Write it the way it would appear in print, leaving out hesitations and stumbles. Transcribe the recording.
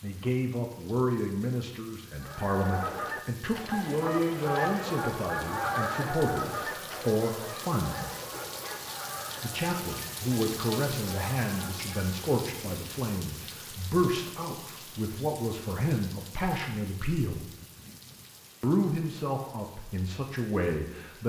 They gave up worrying ministers and parliament and took to worrying their own sympathizers and supporters for fun. The chaplain, who was caressing the hand which had been scorched by the flames, burst out with what was for him a passionate appeal, drew himself up in such a way